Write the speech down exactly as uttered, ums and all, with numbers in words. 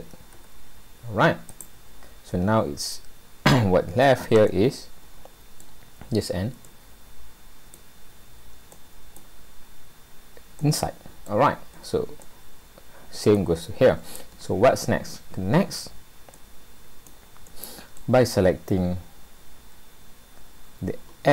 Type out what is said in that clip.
Alright, so now it's what left here is this end inside. Alright, so same goes to here. So what's next? Next, by selecting the